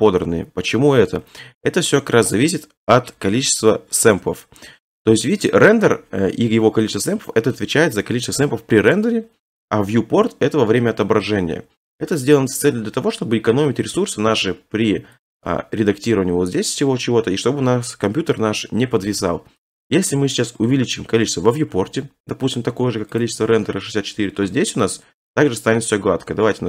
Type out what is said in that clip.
подранные. Почему это? Это все как раз зависит от количества сэмплов. То есть, видите, рендер и его количество сэмплов, это отвечает за количество сэмплов при рендере, а viewport это во время отображения. Это сделано с целью для того, чтобы экономить ресурсы наши при редактировании вот здесь чего-то, и чтобы у нас компьютер наш не подвисал. Если мы сейчас увеличим количество во viewport, допустим, такое же, как количество рендера 64, то здесь у нас также станет все гладко. Давайте